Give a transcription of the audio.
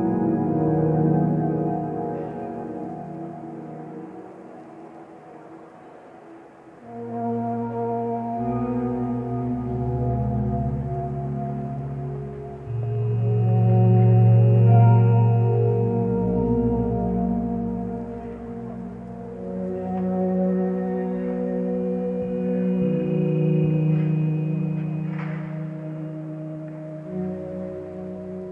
(no speech)